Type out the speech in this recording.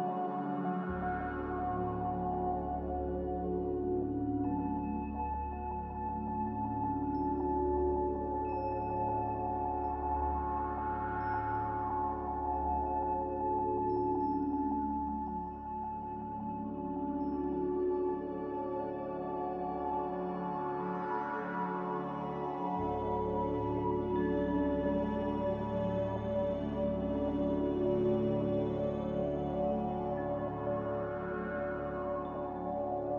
(no speech)